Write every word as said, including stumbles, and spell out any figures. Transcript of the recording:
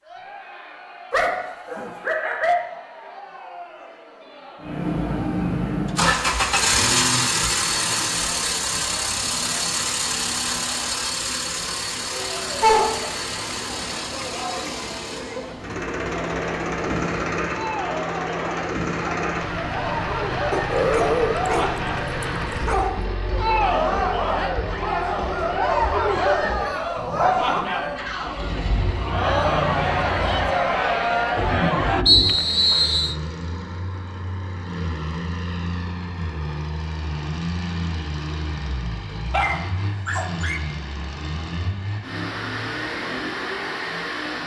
(no speech)